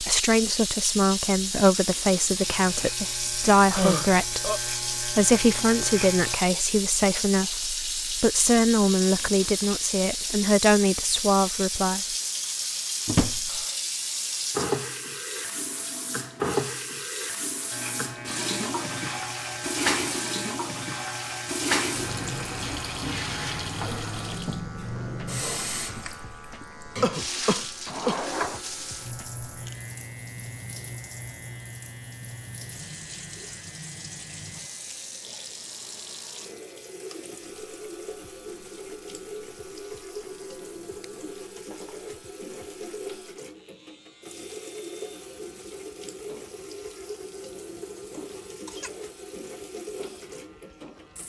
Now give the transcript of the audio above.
A strange sort of smile came over the face of the Count at this direful threat, as if he fancied in that case he was safe enough. But Sir Norman luckily did not see it, and heard only the suave reply.